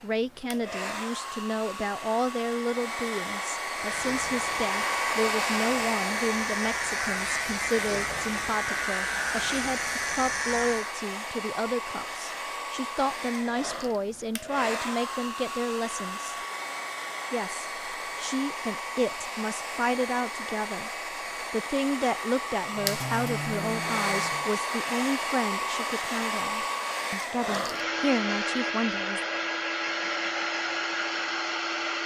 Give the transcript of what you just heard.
Ray Kennedy used to know about all their little doings, but since his death, there was no one whom the Mexicans considered simpático, but she had felt loyalty to the other cubs. She thought them nice boys and tried to make them get their lessons. Yes, she and it must fight it out together. The thing that looked at her out of her own eyes was the only friend she could count on. Together, here my chief wonder is